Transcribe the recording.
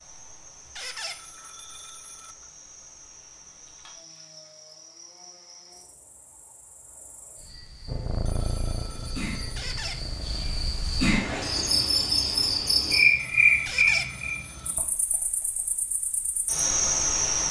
(no speech)